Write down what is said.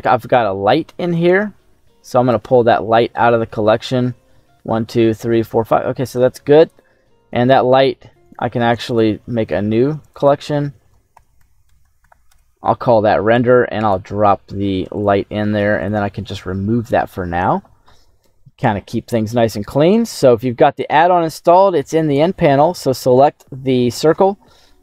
I've got a light in here, so I'm going to pull that light out of the collection. 1, 2, 3, 4, 5. Okay, so that's good. And that light, I can actually make a new collection. I'll call that render, and I'll drop the light in there, and then I can just remove that for now. Kind of keep things nice and clean. So if you've got the add-on installed, it's in the end panel. So select the circle,